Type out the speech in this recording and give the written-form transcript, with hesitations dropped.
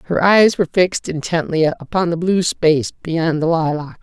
Her eyes were fixed intently upon the blue space beyond the lilac.